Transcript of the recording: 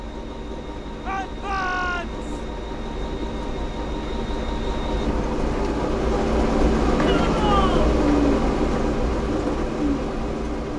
(no speech)